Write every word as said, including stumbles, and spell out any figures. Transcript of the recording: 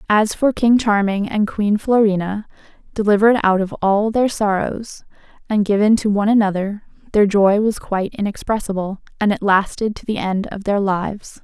As for King Charming and Queen Florina, delivered out of all their sorrows, and given to one another, their joy was quite inexpressible, and it lasted to the end of their lives.